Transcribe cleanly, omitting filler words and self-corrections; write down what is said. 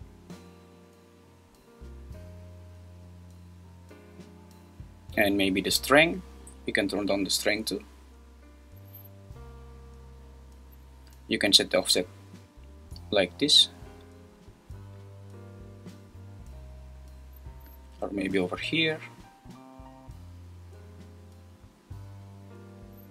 And maybe the strength, you can turn down the strength too. You can set the offset like this, or maybe over here.